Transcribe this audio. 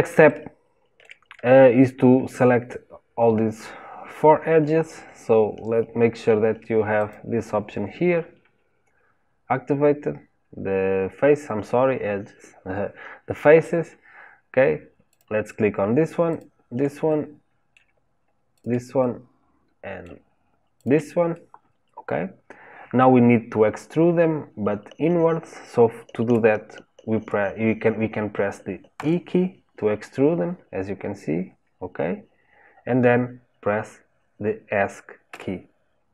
Next step is to select all these 4 edges. So let's make sure that you have this option here activated, the face, I'm sorry, edges, the faces. Okay, let's click on this one, this one, this one, and this one. Okay, now we need to extrude them, but inwards. So to do that, we can press the E key to extrude them, as you can see. Okay, and then press the ESC key.